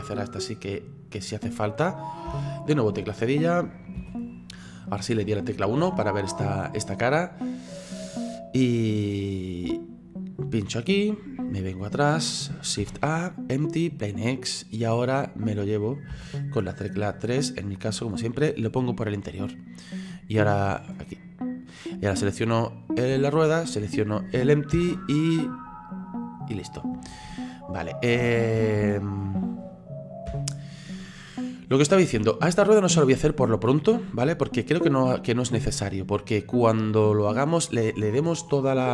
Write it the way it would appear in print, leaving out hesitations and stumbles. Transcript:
hacer a esta sí que sí hace falta. De nuevo tecla cedilla. Ahora sí le di a la tecla 1 para ver esta cara. Y pincho aquí, me vengo atrás, Shift A, Empty, Plane X, y ahora me lo llevo con la tecla 3, en mi caso como siempre, lo pongo por el interior. Y ahora aquí. Y ahora selecciono la rueda, selecciono el Empty y listo. Vale, lo que estaba diciendo, a esta rueda no se lo voy a hacer por lo pronto, ¿vale? Porque creo que no es necesario, porque cuando lo hagamos le demos toda la